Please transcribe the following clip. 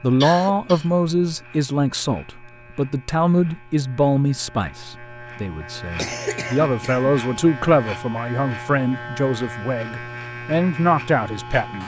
The law of Moses is like salt, but the Talmud is balmy spice, they would say. The other fellows were too clever for my young friend, Joseph Wegg, and knocked out his patent